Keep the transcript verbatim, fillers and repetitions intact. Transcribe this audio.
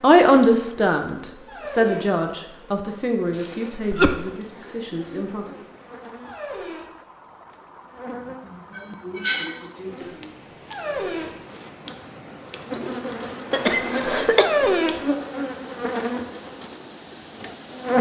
"I understand," said the judge, after fingering a few pages of the dispositions in front of him.